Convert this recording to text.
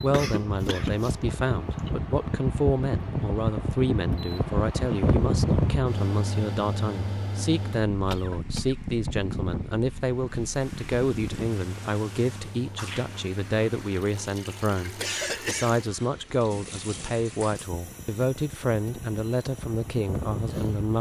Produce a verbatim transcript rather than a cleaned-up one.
Well then, my lord, they must be found. But what can four men, or rather three men do? For I tell you, you must not count on Monsieur d'Artagnan. Seek then, my lord, seek these gentlemen, and if they will consent to go with you to England, I will give to each a duchy the day that we reascend the throne, besides as much gold as would pave Whitehall. Devoted friend, and a letter from the king, our husband and mother.